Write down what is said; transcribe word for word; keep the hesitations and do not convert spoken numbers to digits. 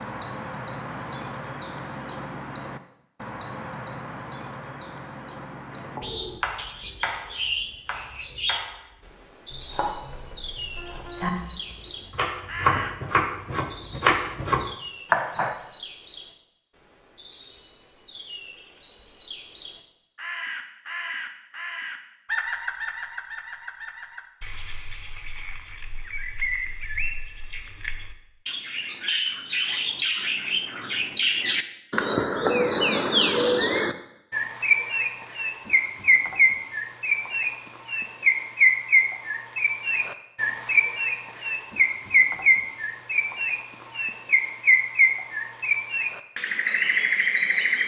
(no speech)